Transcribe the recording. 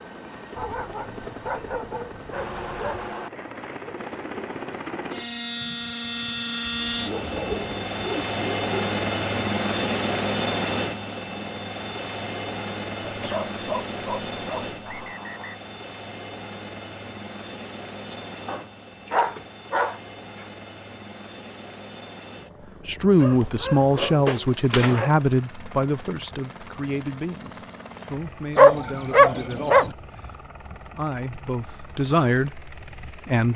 Strewn with the small shells which had been inhabited by the first of created beings. Oh, made no doubt about it at all. I both desired and